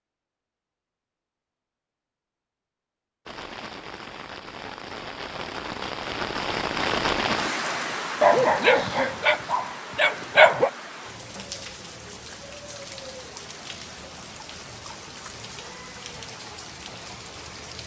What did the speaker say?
(no speech)